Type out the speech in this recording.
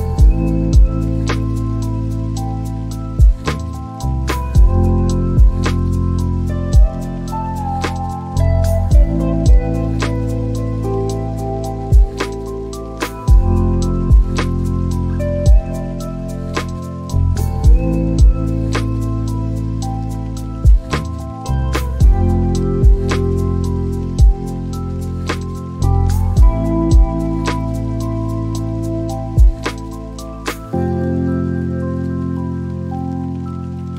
(no speech)